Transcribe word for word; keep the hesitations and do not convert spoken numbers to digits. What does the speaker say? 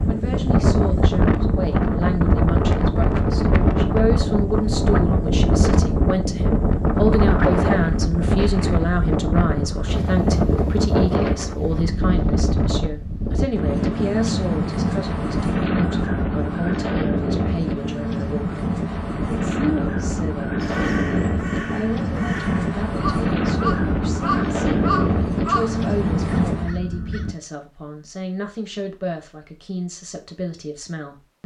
When Virginie saw that Gerard was awake and languidly munching his breakfast, she rose from the wooden stool on which she was sitting, went to him, holding out both hands and refusing to allow him to rise, while she thanked him with pretty eagerness for all his kindness to Monsieur. At any rate, Pierre saw that his cousin was deeply mortified by the whole tenor of his behaviour during the walk. "It's you," said Auguste. "I rather like to have to make a sweet scene. The choice of odours before her lady piqued herself upon, saying nothing showed birth like a keen susceptibility of smell.